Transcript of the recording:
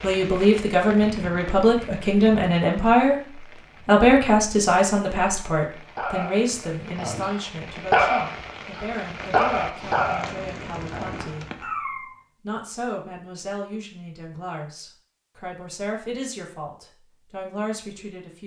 Will you believe the government of a republic, a kingdom, and an empire? Albert cast his eyes on the passport, then raised them in astonishment to Beauchamp, the Baron, Count Andrea Cavalcanti. Not so, Mademoiselle Eugenie Danglars, cried Morcerf. It is your fault. Danglars retreated a few